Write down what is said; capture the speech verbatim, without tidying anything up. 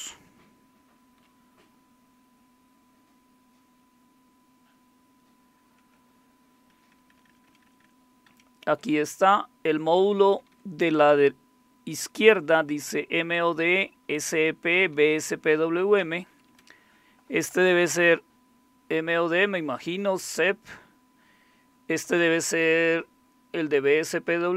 Aquí está el módulo de la de izquierda, dice M O D, S E P, B S P W M. Este debe ser M O D, me imagino, C E P. Este debe ser el de B S P W M.